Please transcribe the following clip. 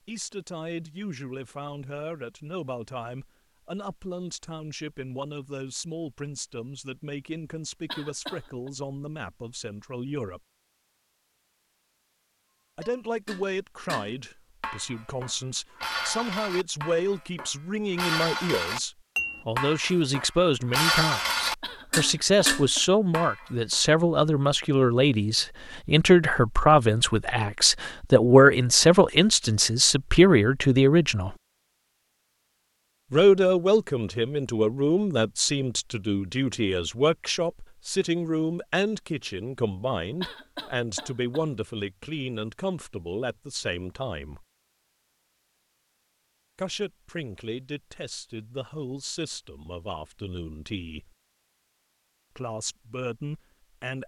Eastertide usually found her at Nobile Time, an upland township in one of those small princedoms that make inconspicuous freckles on the map of Central Europe. "I don't like the way it cried," pursued Constance. "Somehow its wail keeps ringing in my ears." Although she was exposed many times, her success was so marked that several other muscular ladies entered her province with acts that were in several instances superior to the original. Rhoda welcomed him into a room that seemed to do duty as workshop, sitting room, and kitchen combined, and to be wonderfully clean and comfortable at the same time. Cushat Prinkly detested the whole system of afternoon tea. Clasped Burton and